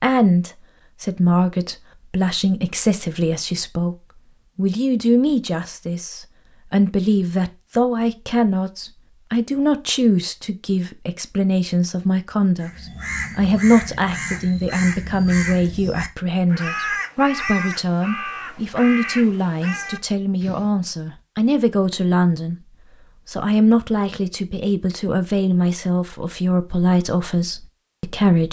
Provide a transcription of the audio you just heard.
"And," said Margaret, blushing excessively as she spoke, "will you do me justice, and believe that though I do not choose to give explanations of my conduct, I have not acted in the unbecoming way you apprehended? Write by return, if only 2 lines, to tell me your answer. I never go to London, so I am not likely to be able to avail myself of your polite offers. The carriage